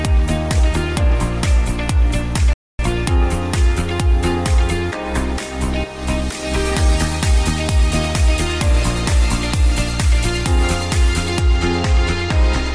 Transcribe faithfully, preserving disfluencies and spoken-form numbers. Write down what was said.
(no speech)